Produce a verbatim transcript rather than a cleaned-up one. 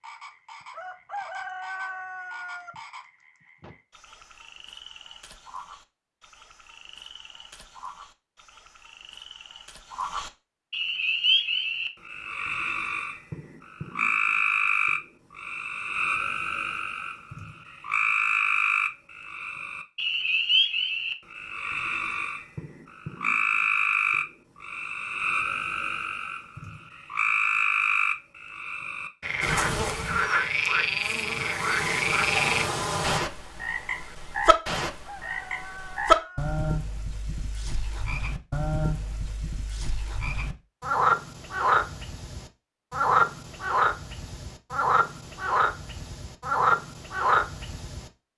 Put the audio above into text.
(no speech)